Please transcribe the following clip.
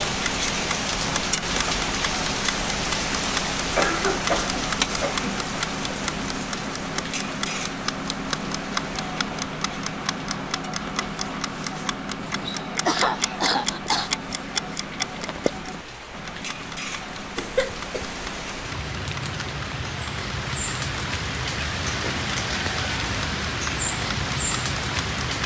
(no speech)